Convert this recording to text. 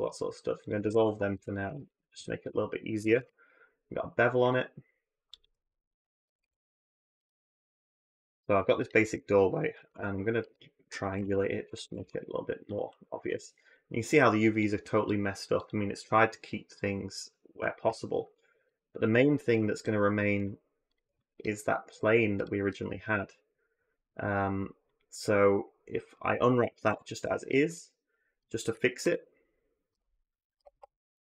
that sort of stuff. I'm going to dissolve them for now, just to make it a little bit easier. We've got a bevel on it. So I've got this basic doorway, and I'm going to triangulate it just to make it a little bit more obvious. And you see how the UVs are totally messed up. I mean, it's tried to keep things where possible, but the main thing that's going to remain is that plane that we originally had. So if I unwrap that just as is, just to fix it,